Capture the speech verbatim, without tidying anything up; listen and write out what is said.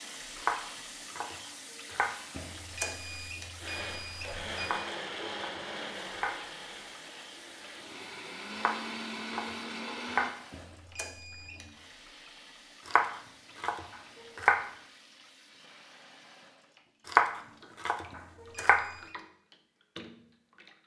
(no speech)